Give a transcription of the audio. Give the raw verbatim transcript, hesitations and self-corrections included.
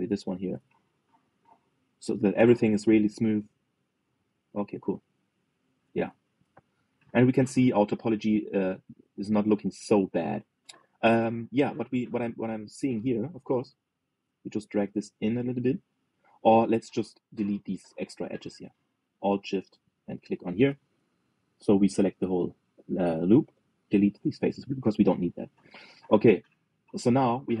this one here, so that everything is really smooth. Okay, cool. Yeah. And we can see our topology uh, is not looking so bad. Um, yeah, what we what I'm what I'm seeing here, of course, we just drag this in a little bit, or let's just delete these extra edges here. Alt Shift and click on here. So we select the whole uh, loop, delete these faces because we don't need that. Okay, so now we have